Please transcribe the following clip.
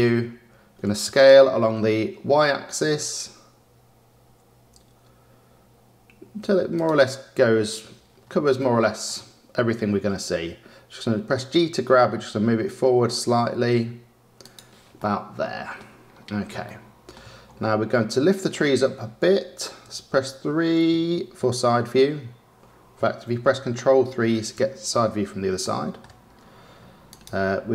I'm going to scale along the y-axis until it more or less covers more or less everything we're going to see. Just going to press G to grab it, just to move it forward slightly, about there. Okay. Now we're going to lift the trees up a bit. Let's press 3 for side view. In fact, if you press Control 3, you get side view from the other side.